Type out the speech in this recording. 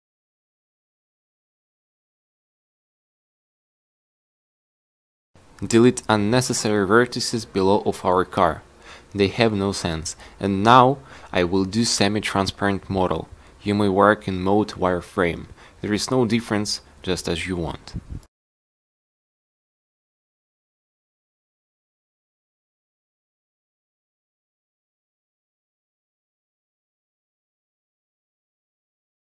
Delete unnecessary vertices below of our car. They have no sense. And now I will do semi-transparent model. You may work in mode wireframe. There is no difference, just as you want.